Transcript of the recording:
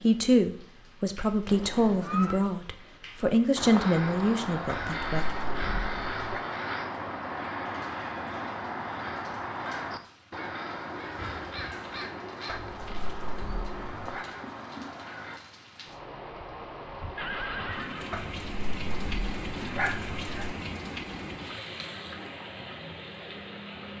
He, too, was probably tall and broad, for English gentlemen were usually built that way.